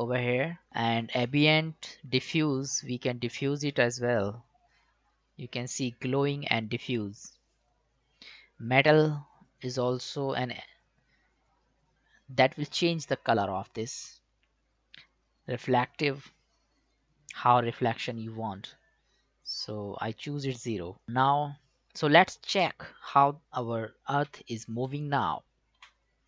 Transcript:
over here, and ambient diffuse, we can diffuse it as well. You can see glowing and diffuse. Metal is also that will change the color of this. Reflective, how reflection you want, so I choose it 0 now. So let's check how our Earth is moving now.